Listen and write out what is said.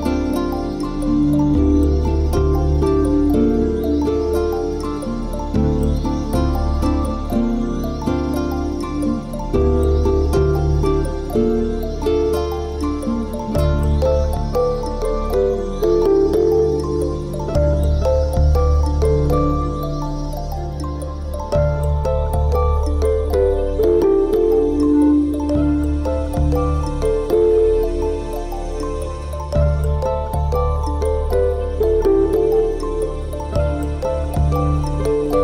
(no speech)